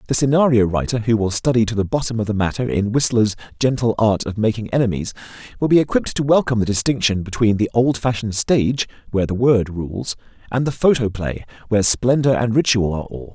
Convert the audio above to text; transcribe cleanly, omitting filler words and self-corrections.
The scenario writer, who will study to the bottom of the matter in Whistler's gentle art of making enemies, will be equipped to welcome the distinction between the old-fashioned stage, where the word rules, and the photoplay, where splendor and ritual are all.